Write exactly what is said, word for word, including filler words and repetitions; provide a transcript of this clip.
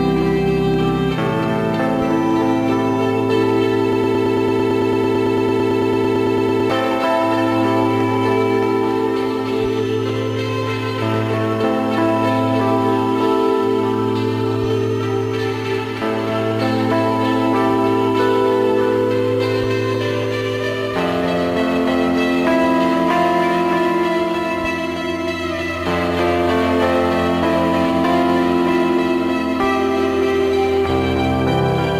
(no speech)